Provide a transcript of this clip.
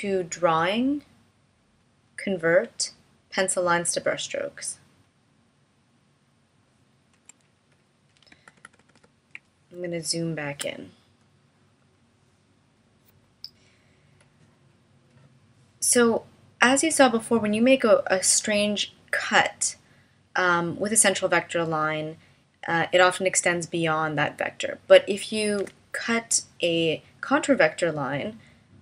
to drawing, convert pencil lines to brush strokes. I'm going to zoom back in. So as you saw before, when you make a strange cut with a central vector line, it often extends beyond that vector. But if you cut a contour vector line,